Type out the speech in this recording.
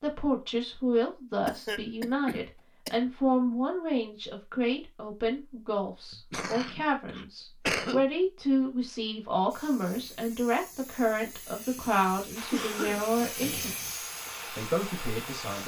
the poachers will thus be united, and form one range of great open gulfs, or caverns, ready to receive all comers and direct the current of the crowd into the narrower entrance. They both appeared beside